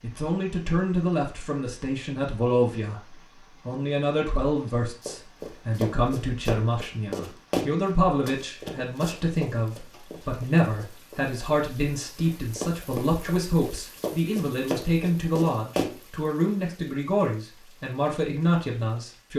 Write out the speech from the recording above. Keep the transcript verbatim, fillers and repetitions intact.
It's only to turn to the left from the station at Volovia. Only another twelve versts, and you come to Chermashnya. Fyodor Pavlovich had much to think of, but never had his heart been steeped in such voluptuous hopes. The invalid was taken to the lodge, to a room next to Grigori's and Marfa Ignatievna's.